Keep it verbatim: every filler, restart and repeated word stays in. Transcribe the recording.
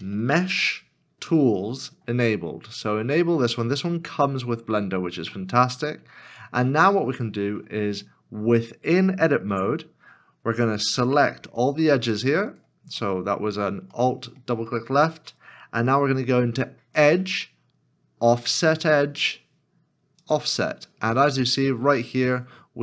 Mesh Tools enabled. So enable this one. This one comes with Blender, which is fantastic. And now what we can do is within edit mode, we're going to select all the edges here. So that was an Alt double click left. And now we're going to go into Edge, Offset Edge, Offset. And as you see right here,